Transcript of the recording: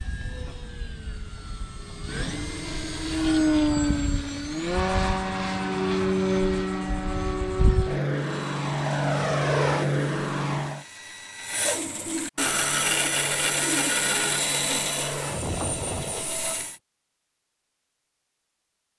(no speech)